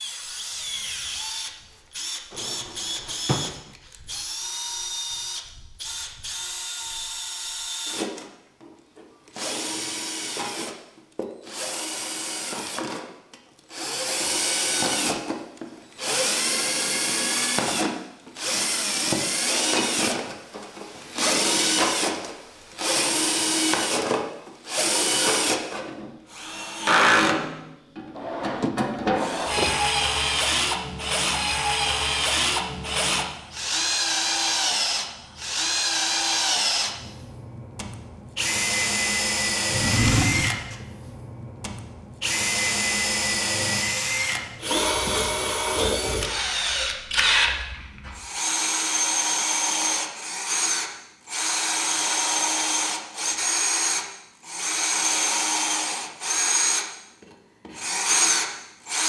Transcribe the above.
(no speech)